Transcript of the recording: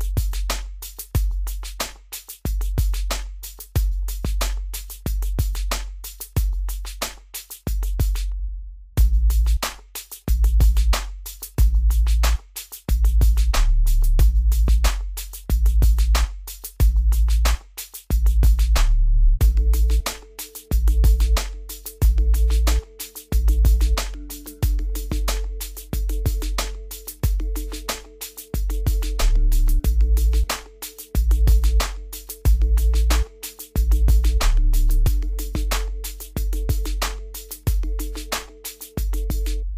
(no speech)